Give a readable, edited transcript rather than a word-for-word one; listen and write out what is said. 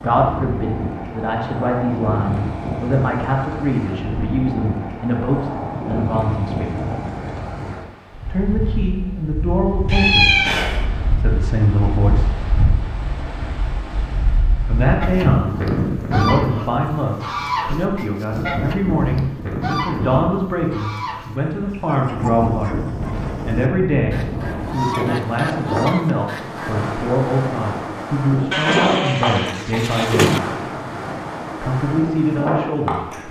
God forbid that I should write these lines, or that my Catholic readers should reuse them in a boasting and vaunting spirit. Turn the key and the door will open, said the same little voice. From that day on, with more than fine love, Pinocchio got up every morning just as dawn was breaking. He went to the farm to draw water, and every day he was given a glass of warm milk for his poor old aunt, who grew stronger and better day by day. Comfortably seated on his shoulder,